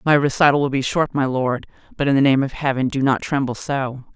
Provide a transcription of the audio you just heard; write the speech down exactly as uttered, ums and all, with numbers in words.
My recital will be short, my lord, but in the name of heaven, do not tremble so.